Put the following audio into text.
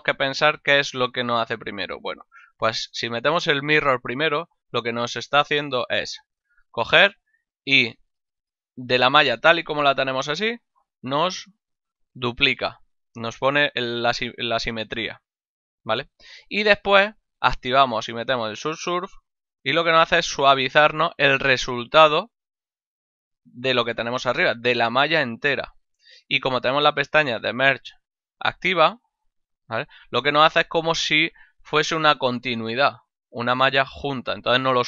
que pensar qué es lo que nos hace primero. Bueno, pues si metemos el mirror primero, lo que nos está haciendo es coger y de la malla tal y como la tenemos así, nos duplica, nos pone la simetría, ¿vale? Y después activamos y metemos el surf y lo que nos hace es suavizarnos el resultado de lo que tenemos arriba, de la malla entera. Y como tenemos la pestaña de Merge activa, ¿vale? Lo que nos hace es como si fuese una continuidad, una malla junta. Entonces nos lo